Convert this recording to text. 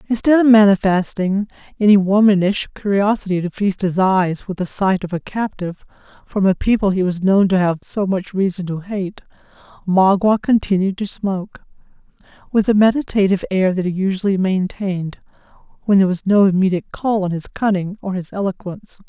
Instead of manifesting any womanish curiosity to feast his eyes with the sight of a captive from a people he was known to have so much reason to hate, Magua continued to smoke, with the meditative air that he usually maintained when there was no immediate call on his cunning or his eloquence.